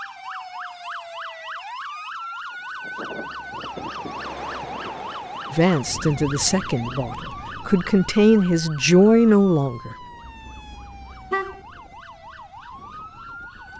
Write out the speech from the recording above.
Advanced into the second bottle, could contain his joy no longer.